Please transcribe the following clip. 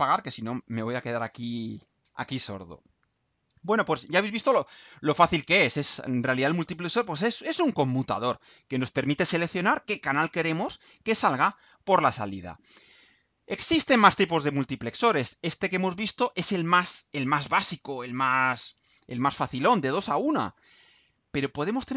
apagar, que si no me voy a quedar aquí sordo. Bueno, pues ya habéis visto lo fácil que es. En realidad el multiplexor pues es un conmutador que nos permite seleccionar qué canal queremos que salga por la salida. Existen más tipos de multiplexores. Este que hemos visto es el más básico, el más facilón, de 2 a 1. Pero podemos tener